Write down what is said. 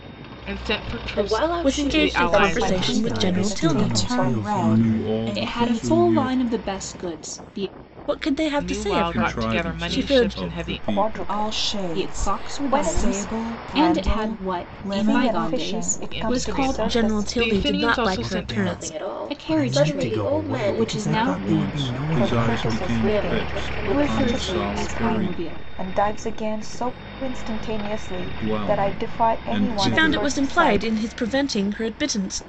and set for truce. Was engaged in conversation with General Tilden. It had a full line of the best goods. What could they have to say of her? She feared all shades. Its socks were sable, and it had what, in bygone days, was called General Tilden did not like her appearance. A carriage tree, which is now referred to as automobile. And dives again so instantaneously that I defy anyone. She found it was implied in his preventing her admittance.